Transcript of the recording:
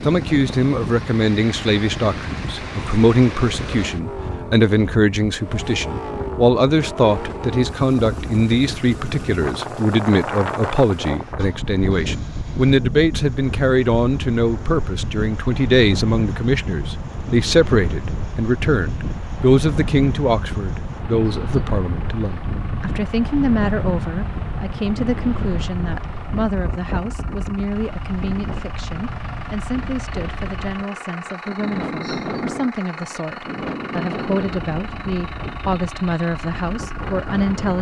Some accused him of recommending slavish doctrines, of promoting persecution, and of encouraging superstition, while others thought that his conduct in these three particulars would admit of apology and extenuation. When the debates had been carried on to no purpose during 20 days among the commissioners, they separated and returned, those of the king to Oxford, those of the Parliament to London. After thinking the matter over, I came to the conclusion that Mother of the House was merely a convenient fiction, and simply stood for the general sense of the womenfolk, or something of the sort. I have quoted about the august Mother of the House were unintelligible